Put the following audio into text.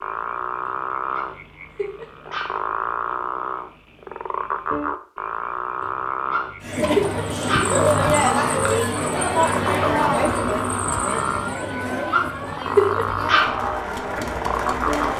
(no speech)